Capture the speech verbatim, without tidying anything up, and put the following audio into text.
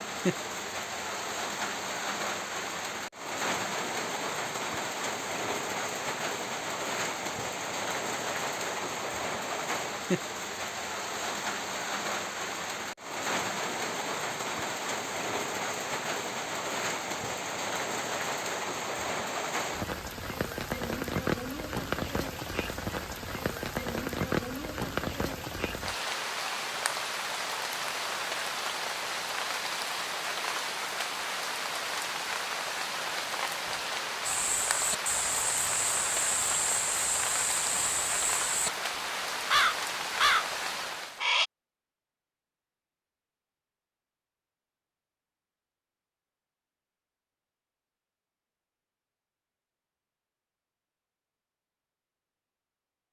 (no speech)